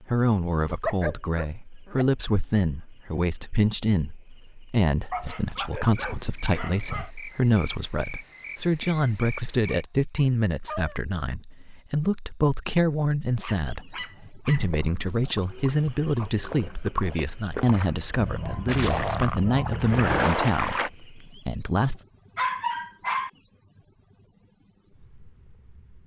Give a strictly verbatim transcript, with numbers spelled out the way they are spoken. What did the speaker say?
Her own were of a cold gray. Her lips were thin, her waist pinched in, and, as the natural consequence of tight lacing, her nose was red. Sir John breakfasted at fifteen minutes after nine, and looked both careworn and sad, intimating to Rachel his inability to sleep the previous night. Anna had discovered that Lydia had spent the night of the murder in town, and last